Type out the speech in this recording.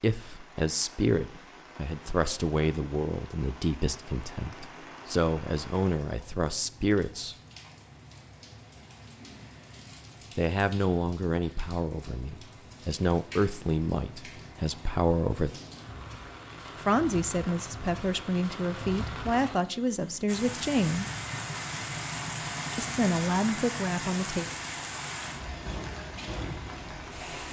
If, as spirit, I had thrust away the world in the deepest contempt, so, as owner, I thrust spirits. They have no longer any power over me, as no earthly might has power over them. Phronsie, said Mrs. Pepper, springing to her feet. Why, I thought she was upstairs with Jane. This is an Aladdin quick rap on the table.